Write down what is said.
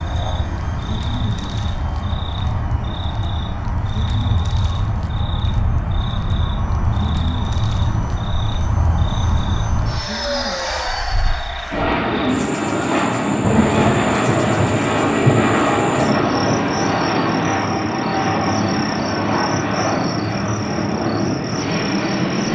(no speech)